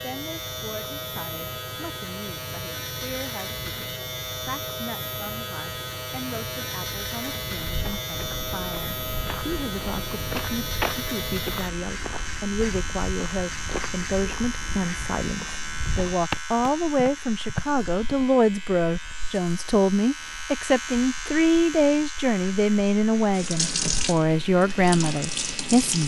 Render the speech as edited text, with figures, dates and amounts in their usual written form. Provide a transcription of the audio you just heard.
Then they scored his tire, much amused by his queer housekeeping, cracked nuts on the hearth, and roasted apples on a tin in front of the fire. We have a task of security to carry out, and will require your help, encouragement, and silence. They walked all the way from Chicago to Lloydsboro, Jones told me, excepting 3 days' journey they made in a wagon, or as your grandmother, Miss